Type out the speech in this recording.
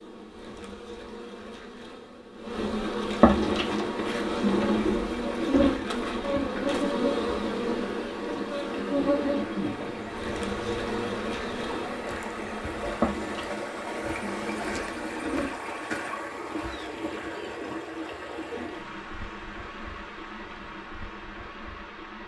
(no speech)